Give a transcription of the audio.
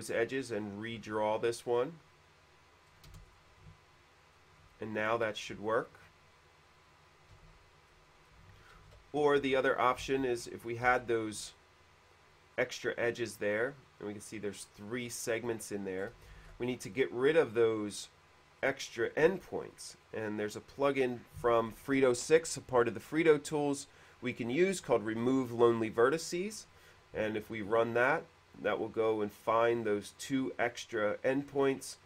edges and redraw this one. And now that should work. Or the other option is if we had those extra edges there, and we can see there's 3 segments in there, we need to get rid of those extra endpoints. And there's a plugin from Frito 6, a part of the Frito tools we can use, called Remove Lonely Vertices. And if we run that, that will go and find those 2 extra endpoints